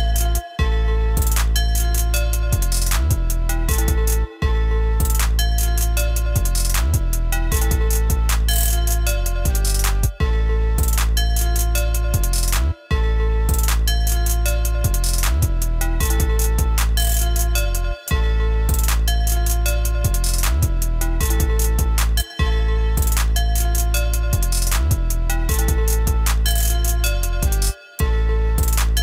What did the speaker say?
(no speech)